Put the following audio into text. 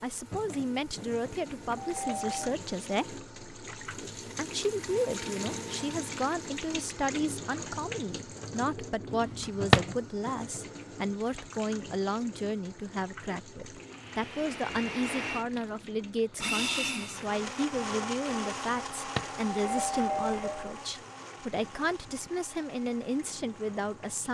I suppose he meant Dorothea to publish his researches, eh? And she'll do it, you know. She has gone into his studies uncommonly. Not but what she was a good lass and worth going a long journey to have a crack with. That was the uneasy corner of Lydgate's consciousness while he was reviewing the facts and resisting all reproach. But I can't dismiss him in an instant without a